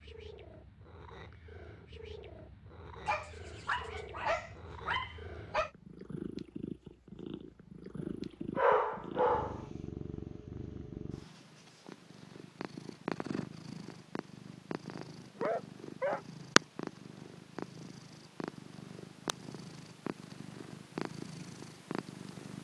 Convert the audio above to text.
(no speech)